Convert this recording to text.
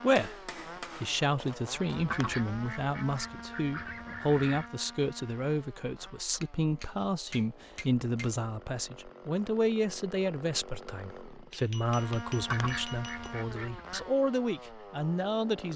"Where?" he shouted to 3 infantrymen without muskets who, holding up the skirts of their overcoats, were slipping past him into the bazaar passage. "Went away yesterday at vesper time," said Marfa Kuzminichna cordially. "All the week, and now that he's